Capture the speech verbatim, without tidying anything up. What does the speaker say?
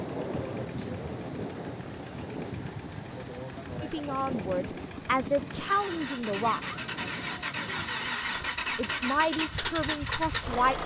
Keeping onward as if challenging the rock. Its mighty curving crest white